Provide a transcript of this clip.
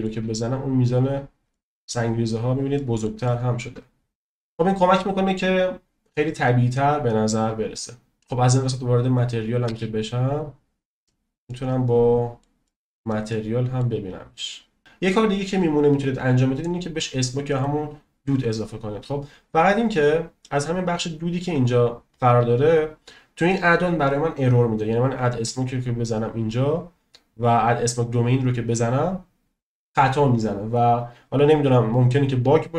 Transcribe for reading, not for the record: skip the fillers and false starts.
رو که بزنم اون میزان سنگریزه ها میبینید بزرگتر هم شده. خب این کمک میکنه که خیلی طبیعی تر به نظر برسه. خب از این وسط وارد متریال هم که بشم میتونم با متریال هم ببینمش. یک کار دیگه که میمونه میتونید انجام بدید اینه که بهش اسموک یا همون دود اضافه کنید. خب فقط این که از همین بخش دودی که اینجا قرار داره تو این ادون برای من ارور میده. یعنی من اد اسموک رو که بزنم اینجا و اد اسموک دومین رو که بزنم خطا میزنه و حالا نمیدونم ممکنه که باگ